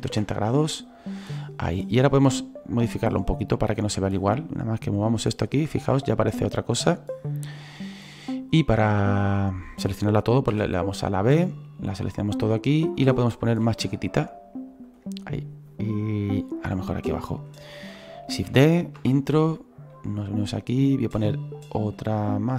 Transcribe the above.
de 80 grados. Ahí. Y ahora podemos modificarlo un poquito para que no se vea igual. Nada más que movamos esto aquí, fijaos, ya aparece otra cosa. Y para seleccionarla todo, pues le damos a la B, la seleccionamos todo aquí y la podemos poner más chiquitita. Ahí. Y a lo mejor aquí abajo. Shift D, intro, nos venimos aquí, voy a poner otra más